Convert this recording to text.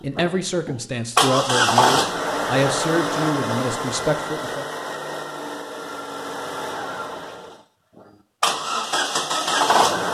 In every circumstance throughout those years, I have served you with the most respectful affection.